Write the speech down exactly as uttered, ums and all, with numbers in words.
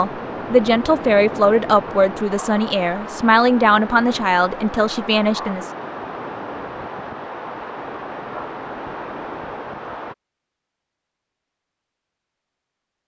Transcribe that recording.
The gentle fairy floated upward through the sunny air, smiling down upon the child until she vanished in the sky.